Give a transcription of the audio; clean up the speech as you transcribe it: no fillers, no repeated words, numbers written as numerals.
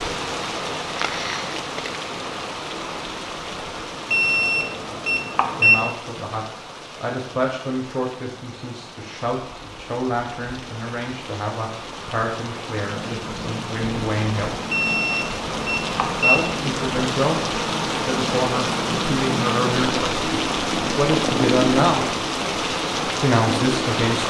I dispatched from short distances to show lanterns and arranged to have a curtain clear with some green Wayne Hill. Well, Mr. Winslow, said the former 2 evenings earlier, what is to be done now? Denounces against